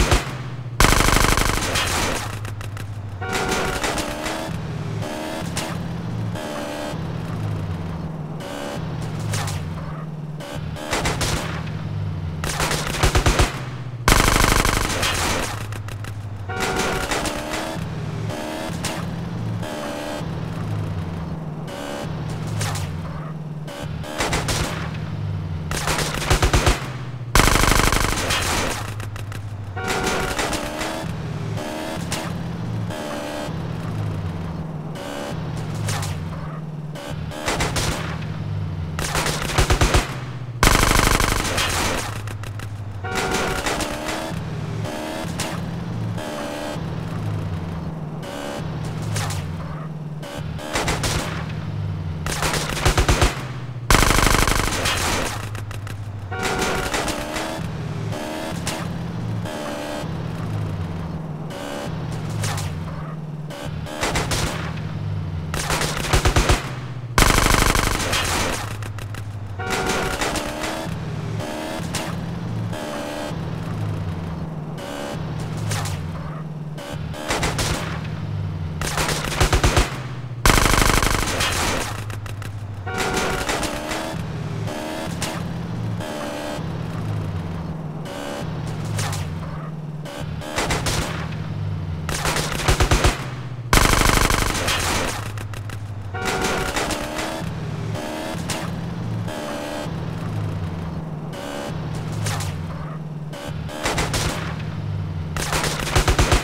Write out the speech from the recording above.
(no speech)